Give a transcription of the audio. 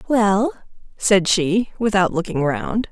"Well," said she, without looking round,